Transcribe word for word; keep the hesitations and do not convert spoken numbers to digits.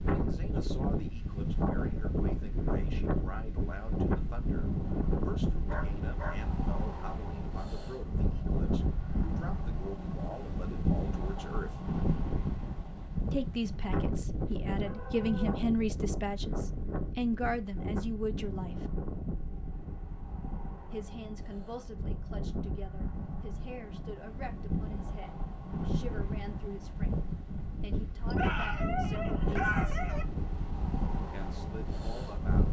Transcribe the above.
When Zaina saw the eclipse wearing her plaything Ray, she cried aloud to the thunder, who burst through Pegāna and followed Halloween upon the throat of the eclipse, who dropped the golden ball and let it fall towards Earth. "Take these packets," he added, giving him Henry's dispatches, "and guard them as you would your life." His hands convulsively clutched together, his hair stood erect upon his head, a shiver ran through his frame, and he tottered back several paces and slid all about